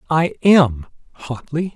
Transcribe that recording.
I am hotly